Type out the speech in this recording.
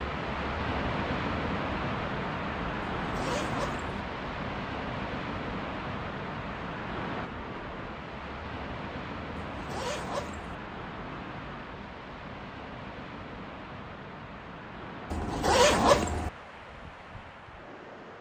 (no speech)